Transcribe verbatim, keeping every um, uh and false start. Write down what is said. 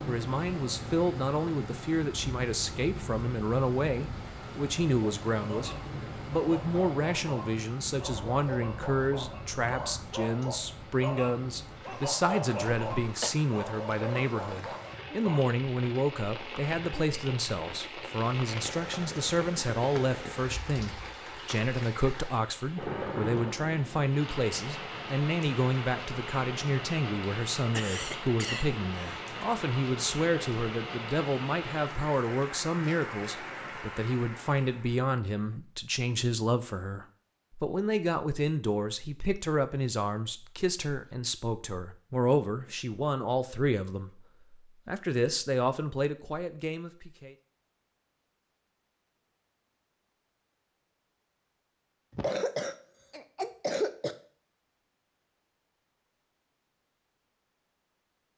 for his mind was filled not only with the fear that she might escape from him and run away, which he knew was groundless, but with more rational visions such as wandering curs, traps, gins, spring guns, besides a dread of being seen with her by the neighborhood. In the morning, when he woke up, they had the place to themselves, for on his instructions the servants had all left first thing, Janet and the cook to Oxford, where they would try and find new places, and Nanny going back to the cottage near Tangley where her son lived, who was the pigman there. Often he would swear to her that the devil might have power to work some miracles, but that he would find it beyond him to change his love for her. But when they got within doors, he picked her up in his arms, kissed her, and spoke to her. Moreover, she won all three of them. After this, they often played a quiet game of piquet.